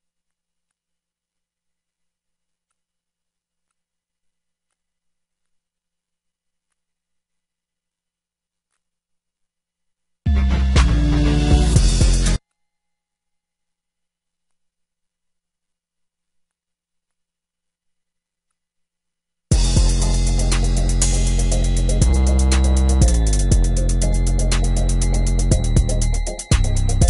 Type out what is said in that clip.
(no speech)